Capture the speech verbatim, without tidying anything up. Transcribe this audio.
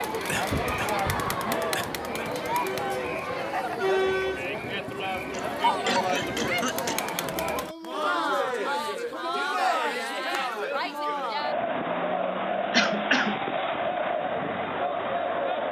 (no speech)